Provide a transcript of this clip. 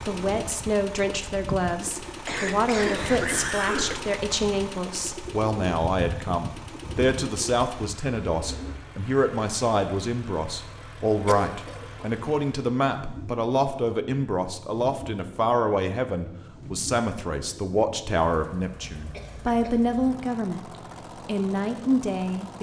The wet snow drenched their gloves. The water underfoot splashed their itching ankles. Well now, I had come. There to the south was Tenedos, and here at my side was Imbros. All right, and according to the map, but aloft over Imbros, aloft in a faraway heaven, was Samothrace, the watchtower of Neptune. By a benevolent government, in night and day,